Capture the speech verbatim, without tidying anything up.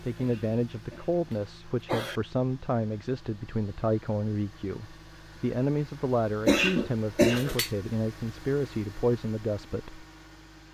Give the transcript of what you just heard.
taking advantage of the coldness which had for some time existed between the Taiko and Rikyū. The enemies of the latter accused him of being implicated in a conspiracy to poison the despot.